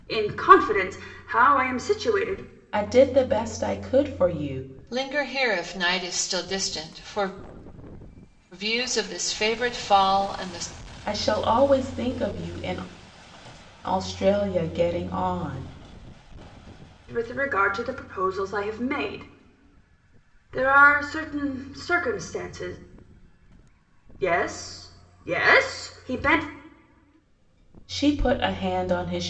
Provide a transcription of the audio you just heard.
in confidence how I am situated. I did the best I could for you. Linger here if night is still distant, for views of this favorite fall and the... I shall always think of you in Australia getting on. With regard to the proposals I have made, there are certain circumstances. Yes, he bent. She put a hand on his